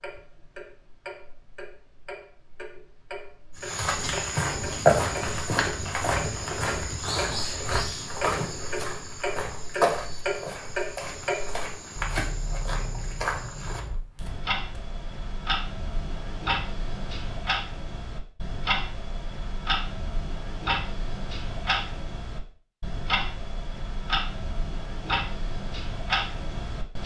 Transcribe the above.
(no speech)